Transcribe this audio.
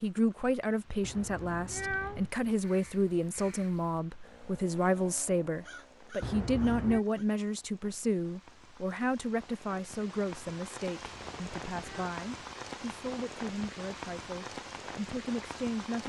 He grew quite out of patience at last, and cut his way through the insulting mob with his rival's saber. But he did not know what measures to pursue, or how to rectify so gross a mistake. And to pass by, he sold it to him for a trifle, and took in exchange nothing